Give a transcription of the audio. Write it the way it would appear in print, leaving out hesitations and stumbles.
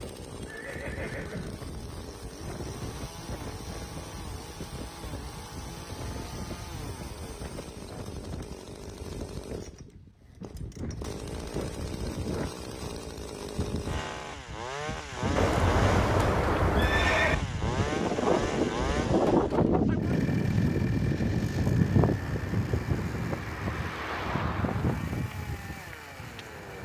(no speech)